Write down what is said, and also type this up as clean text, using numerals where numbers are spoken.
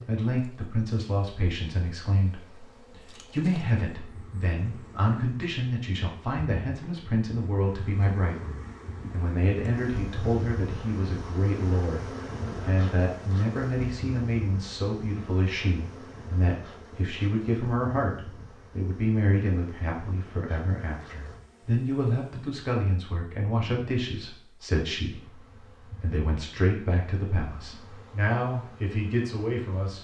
At length the princess lost patience and exclaimed, "You may have it, then, on condition that you shall find the handsomest prince in the world to be my bridegroom." And when they had entered, he told her that he was a great lord, and that never had he seen a maiden so beautiful as she, and that if she would give him her heart, they would be married and live happily forever after. "Then you will have to do scullion's work and wash up dishes," said she, and they went straight back to the palace. "Now, if he gets away from us,